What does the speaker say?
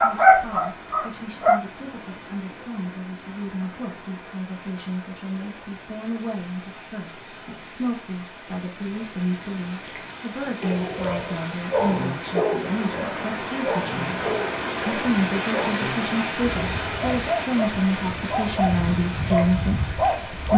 which we should find it difficult to understand were we to read in a book these conversations which are made to be borne away and dispersed like smoke wreaths by the breeze beneath the leaves. The birds may apply at random in the direction of the angels must hear such words, entering in business with a pushing fervour, full of strange intoxication around these two innocents, and